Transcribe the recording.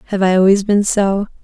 Have I always been so?